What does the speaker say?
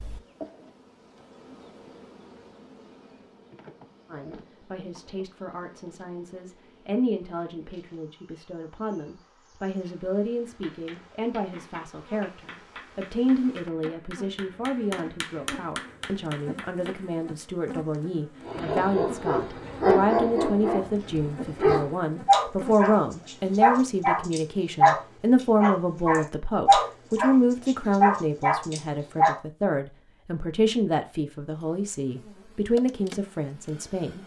By his taste for arts and sciences, and the intelligent patronage he bestowed upon them, by his ability in speaking, and by his facile character, obtained in Italy a position far beyond his real power. The French army, under the command of Stuart d'Aubigny, a valiant Scot, arrived on the 25th of June, 1501, before Rome, and there received a communication, in the form of a bull of the Pope, which removed the crown of Naples from the head of Frederick III, and partitioned that fief of the Holy See between the kings of France and Spain.